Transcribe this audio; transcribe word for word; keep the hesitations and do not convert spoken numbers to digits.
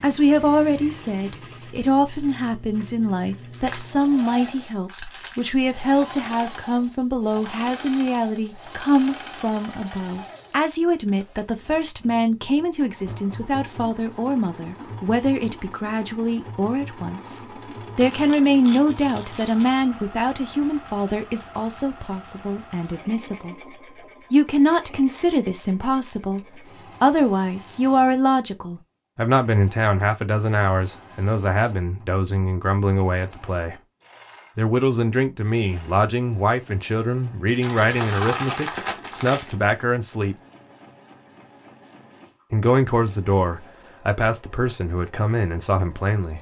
As we have already said, it often happens in life that some mighty help which we have held to have come from below has in reality come from above. As you admit that the first man came into existence without father or mother, whether it be gradually or at once, there can remain no doubt that a man without a human father is also possible and admissible. You cannot consider this impossible, otherwise you are illogical. I've not been in town half a dozen hours, and those I have been dozing and grumbling away at the play. They're wittles and drink to me, lodging, wife and children, reading, writing, and arithmetic, snuff, tobacco, and sleep. In going towards the door, I passed the person who had come in and saw him plainly.